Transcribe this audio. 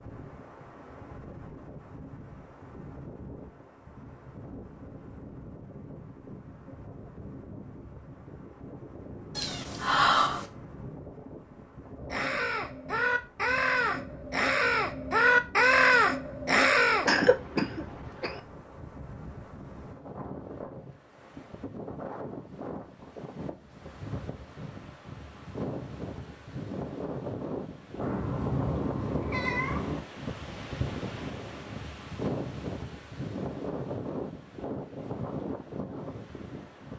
(no speech)